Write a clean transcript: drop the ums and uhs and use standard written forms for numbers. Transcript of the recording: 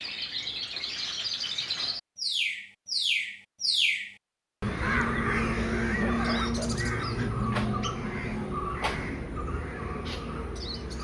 (no speech)